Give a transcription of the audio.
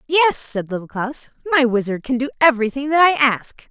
"Yes," said Little Klaus. "My wizard can do everything that I ask."